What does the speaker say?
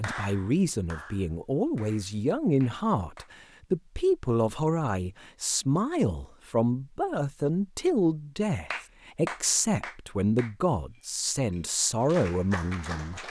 And by reason of being always young in heart, the people of Horai smile from birth until death, except when the gods send sorrow among them.